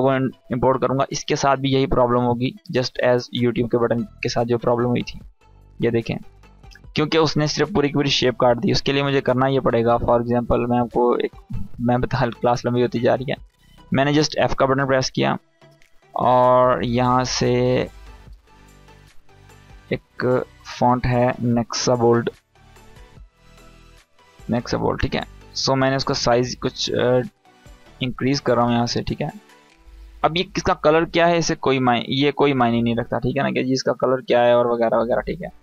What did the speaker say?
वो इंपोर्ट करूँगा, इसके साथ भी यही प्रॉब्लम होगी, जस्ट एज यूट्यूब के बटन के साथ जो प्रॉब्लम हुई थी। ये देखें, क्योंकि उसने सिर्फ पूरी की पूरी शेप काट दी। उसके लिए मुझे करना ये पड़ेगा, फॉर एग्जांपल मैं आपको मैं बता, क्लास लंबी होती जा रही है। मैंने जस्ट F का बटन प्रेस किया और यहाँ से एक फॉन्ट है नेक्सा बोल्ड, ठीक है। सो मैंने उसका साइज कुछ इंक्रीज कर रहा हूँ यहाँ से, ठीक है। अब ये किसका कलर क्या है, इसे ये कोई मायने नहीं रखता, ठीक है ना, कि जी इसका कलर क्या है और वगैरह वगैरह, ठीक है।